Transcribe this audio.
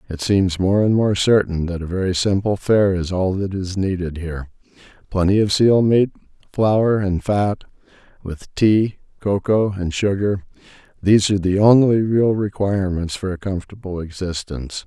It seems more and more certain that a very simple fare is all that is needed here. Plenty of seal meat, flour, and fat, with tea, cocoa, and sugar. These are the only real requirements for a comfortable existence.